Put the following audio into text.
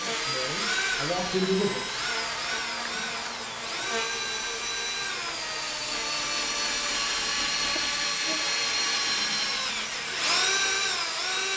Bem, agora sim diz a tu.